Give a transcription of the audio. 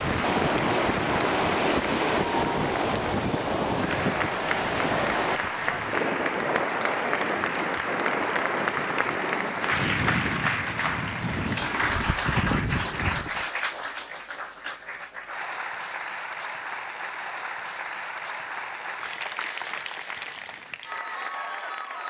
(no speech)